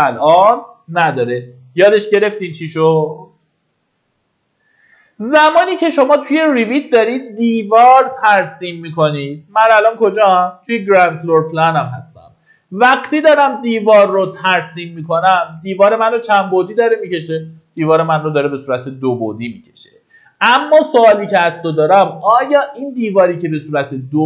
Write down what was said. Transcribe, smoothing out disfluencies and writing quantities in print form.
الان نداره. یادش گرفتین چی شد؟ زمانی که شما توی ریویت دارید دیوار ترسیم میکنید، من الان کجا هم؟ توی گراند فلور پلان هم هستم. وقتی دارم دیوار رو ترسیم میکنم، دیوار من رو چند بعدی داره میکشه؟ دیوار من رو داره به صورت 2 بعدی میکشه. اما سوالی که از تو دارم، آیا این دیواری که به صورت 2